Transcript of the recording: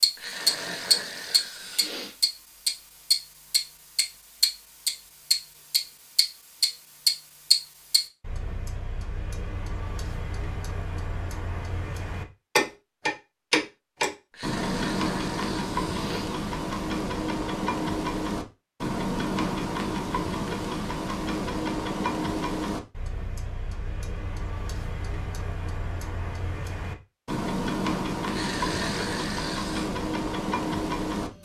(no speech)